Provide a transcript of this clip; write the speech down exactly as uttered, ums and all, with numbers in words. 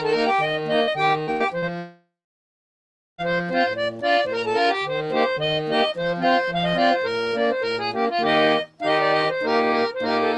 (no speech)